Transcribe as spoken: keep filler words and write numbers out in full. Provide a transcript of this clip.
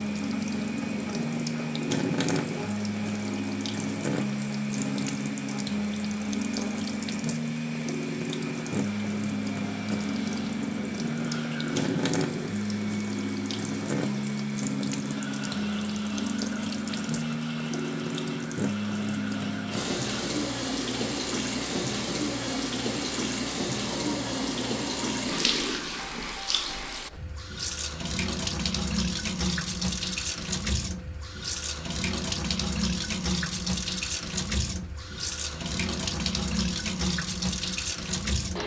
(no speech)